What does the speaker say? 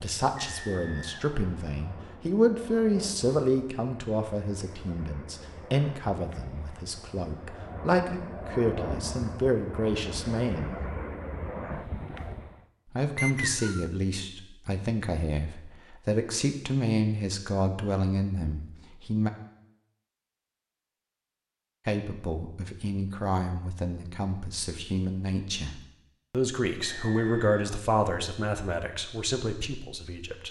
To such as were in the stripping vein, he would very civilly come to offer his attendance, and cover them with his cloak, like a courteous and very gracious man. I have come to see, at least I think I have, that except a man has God dwelling in him, he may be capable of any crime within the compass of human nature. Those Greeks, whom we regard as the fathers of mathematics, were simply pupils of Egypt.